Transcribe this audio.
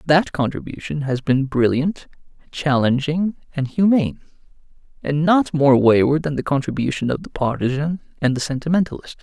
That contribution has been brilliant, challenging, and humane, and not more wayward than the contribution of the partisan and the sentimentalist.